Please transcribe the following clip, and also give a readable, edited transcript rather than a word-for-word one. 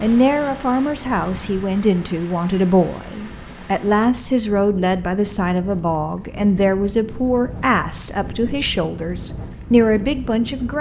and ne'er a farmer's house he went into wanted a boy. At last his road led by the side of a bog, and there was a poor ass up to his shoulders near a big bunch of